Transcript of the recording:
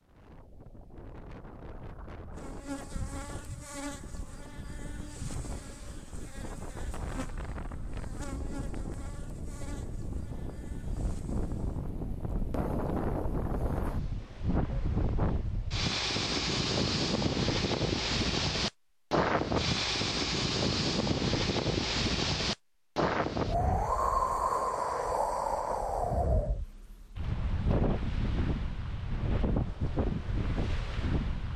(no speech)